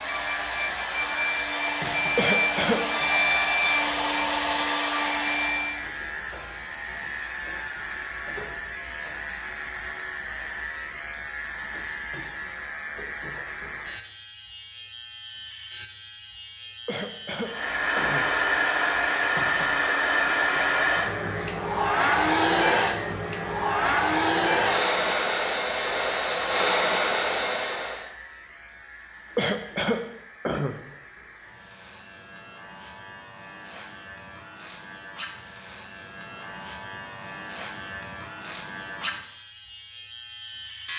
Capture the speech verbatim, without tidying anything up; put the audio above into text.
(no speech)